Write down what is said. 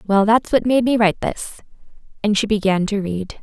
Well, that's what made me write this." And she began to read.